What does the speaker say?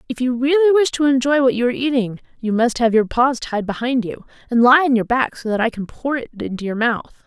If you really wish to enjoy what you are eating, you must have your paws tied behind you and lie on your back so that I can pour it into your mouth.